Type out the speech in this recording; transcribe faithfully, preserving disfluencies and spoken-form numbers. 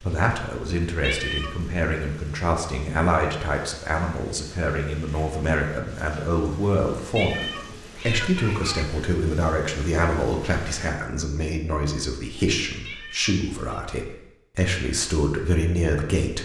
The latter was interested in comparing and contrasting allied types of animals occurring in the North American and Old World fauna. Eshley took a step or two in the direction of the animal, clapped his hands, and made noises of the hish and shoo variety. Eshley stood very near the gate,